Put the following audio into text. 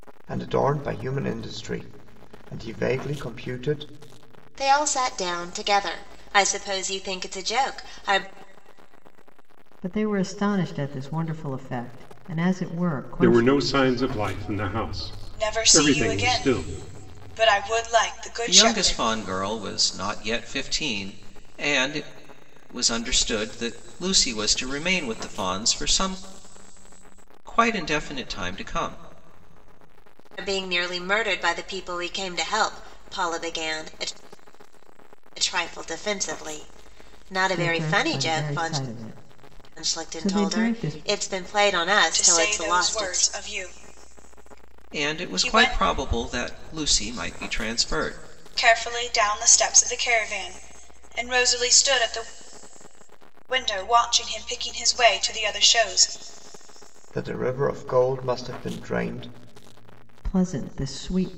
and adorned by human industry, and he vaguely computed. They all sat down together. I suppose you think it's a joke. But they were astonished at this wonderful effect, and as it were, there were no signs of life in the house. Never see Everything you again. Was still. But I would like the good The youngest Fawn girl was not yet 15, and it was understood that Lucy was to remain with the Fawns for some quite indefinite time to come. Being nearly murdered by the people we came to help, Paula began, a trifle defensively. Not a very funny joke, Von Schlichten told her. It's been played on us till it's lost its... of you. And it was quite probable that Lucy might be transferred. Carefully down the steps of the caravan, and Rosalie stood at the window watching him picking his way to the other shows. That the river of gold must have been drained. Pleasant, this sweet